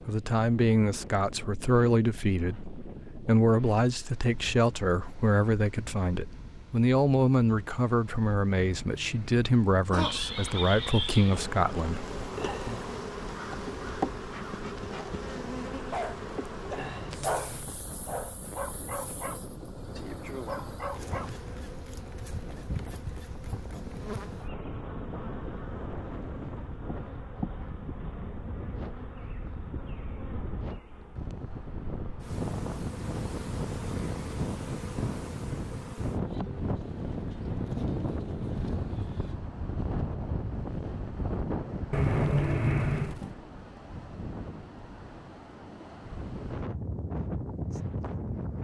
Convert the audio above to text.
For the time being, the Scots were thoroughly defeated and were obliged to take shelter wherever they could find it. When the old woman recovered from her amazement, she did him reverence as the rightful King of Scotland.